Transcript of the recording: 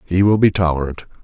He will be tolerant,